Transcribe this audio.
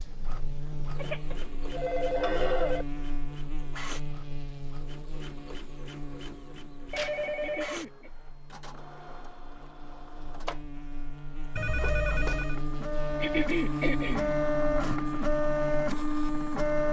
(no speech)